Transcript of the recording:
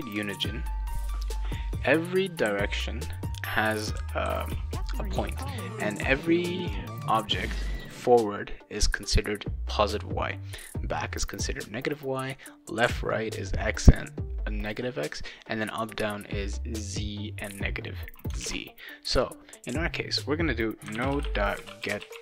Unigine, every direction has a point, and every object forward is considered positive y, back is considered negative y, left right is x and negative x, and then up down is z and negative z. So in our case, we're going to do node.get